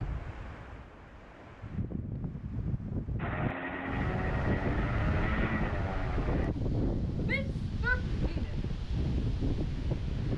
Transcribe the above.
(no speech)